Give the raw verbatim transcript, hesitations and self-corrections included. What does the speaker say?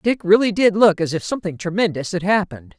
Dick really did look as if something tremendous had happened.